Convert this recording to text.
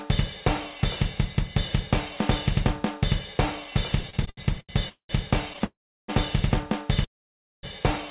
(no speech)